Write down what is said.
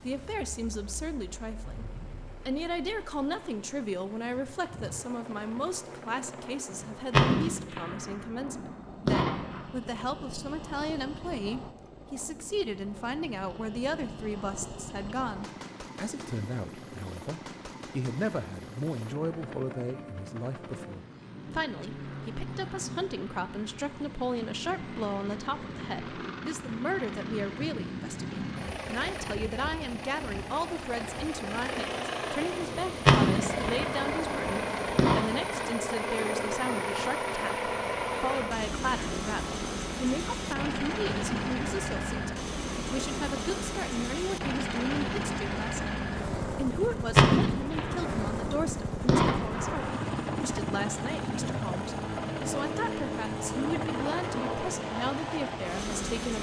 The affair seems absurdly trifling, and yet I dare call nothing trivial when I reflect that some of my most classic cases have had the least promising commencement. Then, with the help of some Italian employee, he succeeded in finding out where the other 3 busts had gone. As it turned out, however, he had never had a more enjoyable holiday in his life before. Finally, he picked up his hunting crop and struck Napoleon a sharp blow on the top of the head. It is the murder that we are really investigating, and I tell you that I am gathering all the threads into my hands. Turning his back upon us, he laid down his burden, and the next instant there was the sound of a sharp tap, followed by a clattering rattle. You may have found who he is and who his associate. We should have a good start in learning what he was doing in Pitt Street last night, and who it was who met him and killed him on the doorstep of Mr. Holmes' home. You did last night, Mr. Holmes. So I thought perhaps you would be glad to be present now that the affair has taken a